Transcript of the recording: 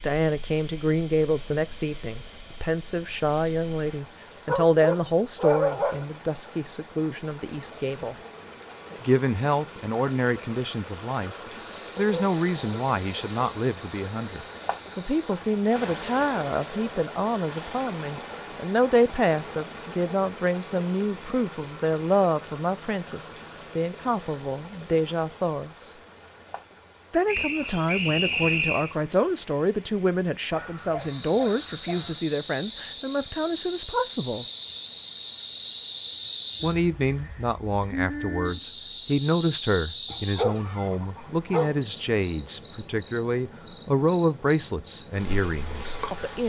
Diana came to Green Gables the next evening, a pensive, shy young lady, and told Anne the whole story in the dusky seclusion of the east gable. Given health and ordinary conditions of life, there is no reason why he should not live to be 100. The people seemed never to tire of heaping honors upon me, and no day passed that did not bring some new proof of their love for my princess, the incomparable Dejah Thoris. Then had come the time when, according to Arkwright's own story, the two women had shut themselves indoors, refused to see their friends, and left town as soon as possible. One evening, not long afterwards, he noticed her in his own home, looking at his jades, particularly a row of bracelets and earrings.